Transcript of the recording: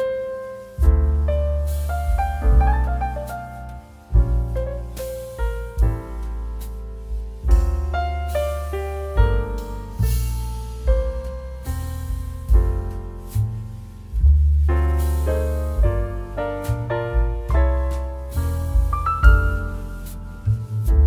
(no speech)